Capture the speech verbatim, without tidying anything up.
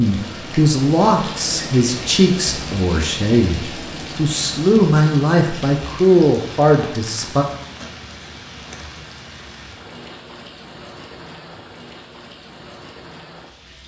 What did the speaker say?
whose locks his cheeks o'ershade, who slew my life by cruel hard despite.